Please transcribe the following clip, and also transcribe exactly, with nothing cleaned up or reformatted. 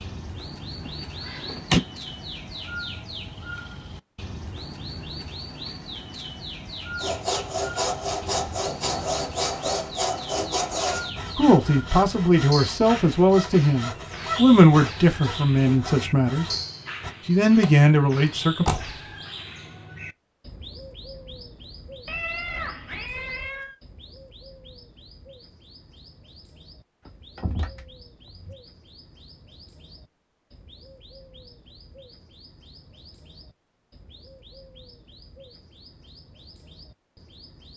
Cruelty, possibly to herself as well as to him. Women were different from men in such matters. She then began to relate circum...